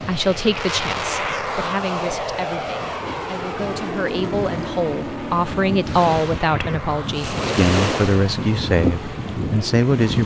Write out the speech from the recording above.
I shall take the chance, but having risked everything, I will go to her able and whole, offering it all without an apology. Scanning for the risk you save, and say what is your